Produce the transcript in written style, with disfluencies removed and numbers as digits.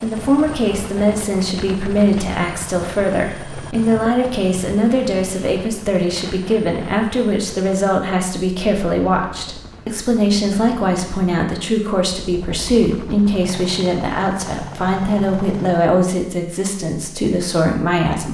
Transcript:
In the former case, the medicine should be permitted to act still further. In the latter case, another dose of Apis 30 should be given, after which the result has to be carefully watched. Explanations likewise point out the true course to be pursued in case we should at the outset find that a Whitlow owes its existence to the psoric miasm.